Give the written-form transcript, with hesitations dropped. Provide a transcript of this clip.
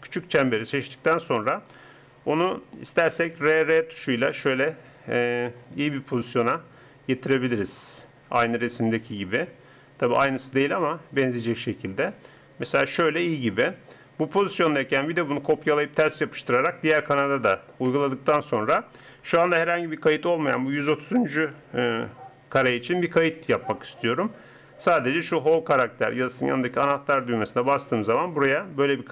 küçük çemberi seçtikten sonra onu istersek R tuşuyla şöyle iyi bir pozisyona getirebiliriz. Aynı resimdeki gibi. Tabi aynısı değil ama benzeyecek şekilde. Mesela şöyle iyi gibi. Bu pozisyondayken bir de bunu kopyalayıp ters yapıştırarak diğer kanada da uyguladıktan sonra şu anda herhangi bir kayıt olmayan bu 130. kare için bir kayıt yapmak istiyorum. Sadece şu whole karakter yazısının yanındaki anahtar düğmesine bastığım zaman buraya böyle bir